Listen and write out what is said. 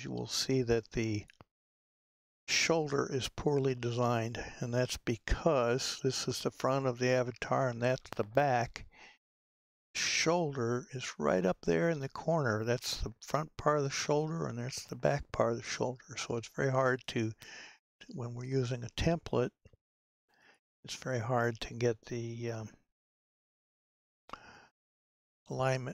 you will see that the shoulder is poorly designed, and that's because this is the front of the Avatar and that's the back. Shoulder is right up there in the corner. That's the front part of the shoulder and that's the back part of the shoulder. So it's very hard to, when we're using a template, it's very hard to get the alignment